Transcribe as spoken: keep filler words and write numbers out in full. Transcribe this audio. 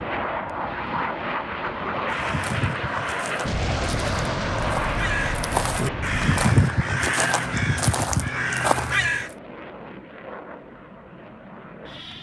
(no speech)